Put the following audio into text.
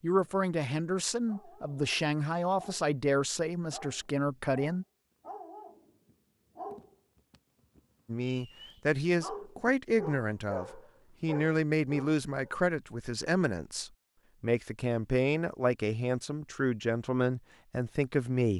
You're referring to Henderson of the Shanghai office, I dare say, Mr. Skinner cut in. Me that he is quite ignorant of. He nearly made me lose my credit with His Eminence. Make the campaign like a handsome, true gentleman, and think of me.